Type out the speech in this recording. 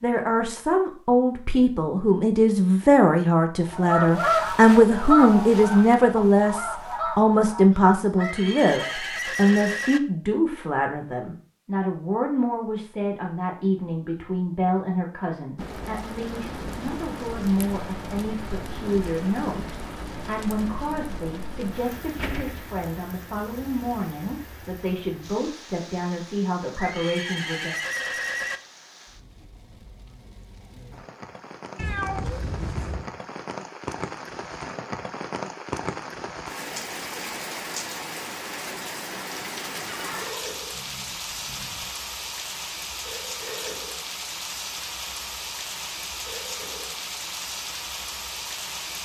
There are some old people whom it is very hard to flatter, and with whom it is nevertheless almost impossible to live, unless you do flatter them. Not a word more was said on that evening between Belle and her cousin, at least not a word more of any peculiar note, and when Crosbie suggested to his friend on the following morning that they should both step down and see how the preparations were done.